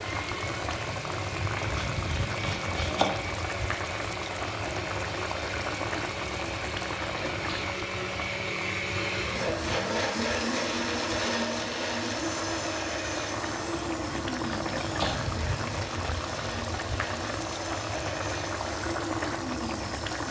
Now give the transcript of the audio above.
(no speech)